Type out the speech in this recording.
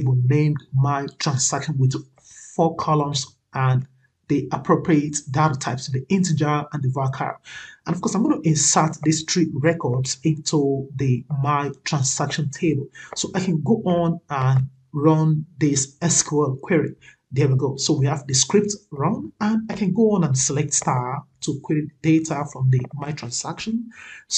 named my transaction with 4 columns and the appropriate data types, the integer and the varchar. And of course, I'm going to insert these 3 records into the my transaction table. So I can go on and run this SQL query. There we go. So we have the script run, and I can go on and select star to query data from the my transaction.